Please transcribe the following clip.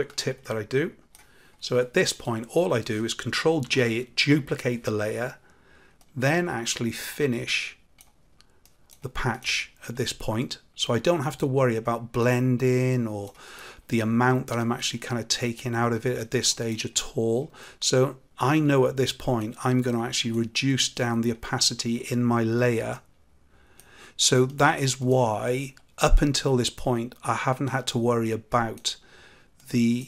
quick tip that I do. So at this point, all I do is Control J it, duplicate the layer, then actually finish the patch at this point. So I don't have to worry about blending or the amount that I'm actually kind of taking out of it at this stage at all. So I know at this point I'm going to actually reduce down the opacity in my layer. So that is why up until this point I haven't had to worry about the